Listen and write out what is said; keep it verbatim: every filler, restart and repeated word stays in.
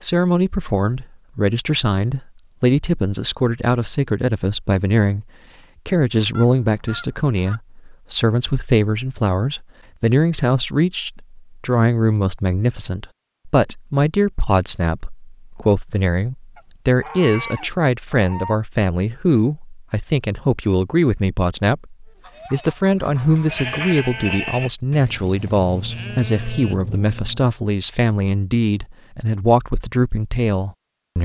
Ceremony performed, register signed, Lady Tippins escorted out of sacred edifice by Veneering, carriages rolling back to Staconia, servants with favours and flowers, Veneering's house reached, drawing-room most magnificent. "But, my dear Podsnap," quoth Veneering, "there is a tried friend of our family who, I think and hope you will agree with me, Podsnap, is the friend on whom this agreeable duty almost naturally devolves, as if he were of the Mephistopheles family indeed, and had walked with the drooping tail."